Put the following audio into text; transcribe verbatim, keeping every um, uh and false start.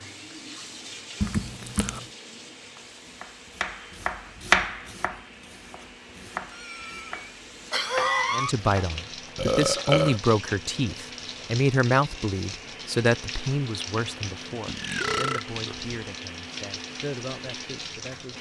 And to bite on it, but this only broke her teeth and made her mouth bleed, so that the pain was worse than before. Then the boy peered at her and said, "Good about that fish, but that was